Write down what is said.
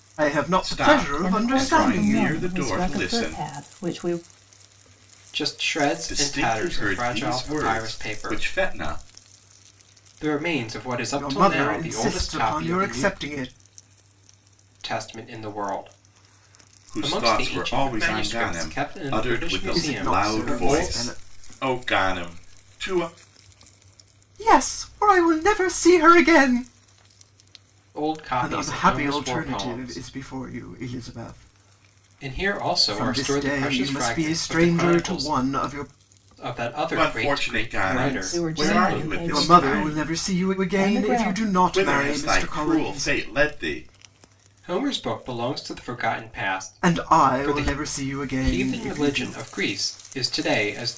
I have not the pleasure of understanding you. Near the door to listen. Which we just shreds and tatters of fragile papyrus paper. Which Fetna? The remains of what is up till now the oldest copy of the Testament in the world. Whose thoughts were always on Ganem, uttered with a loud voice. Oh, Ganem, Yes, or I will never see her again! Old copies of unhappy alternative is before you, Elizabeth. And here also are stored the precious fragments of one of your that other unfortunate writer. Where are you at this Your mother will never see you again if you do not marry Mr. Collins. Fate led thee. Homer's book belongs to the forgotten past. And I will never see you again. The heathen religion of Greece is today as